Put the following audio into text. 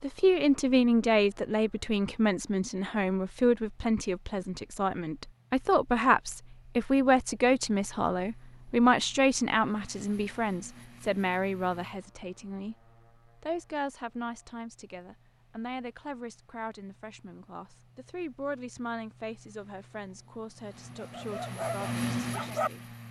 The few intervening days that lay between commencement and home were filled with plenty of pleasant excitement. I thought perhaps, if we were to go to Miss Harlowe, we might straighten out matters and be friends, said Mary rather hesitatingly. Those girls have nice times together, and they are the cleverest crowd in the freshman class. The three broadly smiling faces of her friends caused her to stop short and regard them suspiciously.